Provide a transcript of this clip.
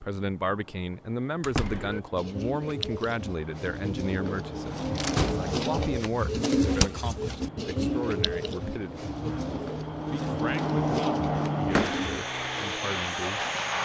President Barbicane and the members of the gun club warmly congratulated their engineer Murchison. Cyclopean work had been accomplished with extraordinary rapidity. "Be frank with me," began Peter, in pardon